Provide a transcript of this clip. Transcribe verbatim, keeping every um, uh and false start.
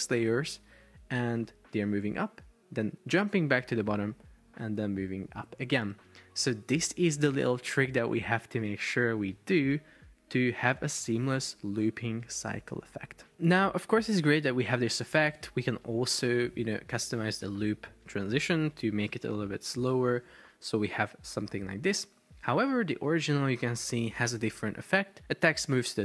layers and they're moving up, then jumping back to the bottom and then moving up again. So this is the little trick that we have to make sure we do to have a seamless looping cycle effect. Now, of course, it's great that we have this effect. We can also, you know, customize the loop transition to make it a little bit slower. So we have something like this. However, the original, you can see, has a different effect. A text moves to the